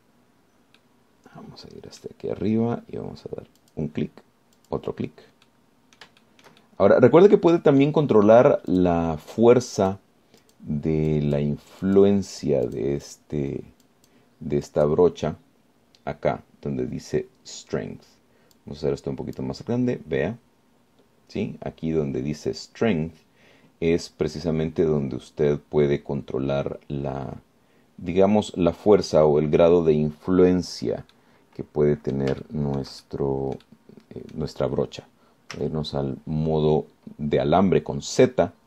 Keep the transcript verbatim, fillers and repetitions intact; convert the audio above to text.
Vamos a ir hasta aquí arriba y vamos a dar un clic, otro clic. Ahora, recuerda que puede también controlar la fuerza de la influencia de, este, de esta brocha acá, donde dice Strength. Vamos a hacer esto un poquito más grande, vea. ¿Sí? Aquí donde dice Strength es precisamente donde usted puede controlar la, digamos, la fuerza o el grado de influencia que puede tener nuestro, eh, nuestra brocha. Irnos al modo de alambre con Z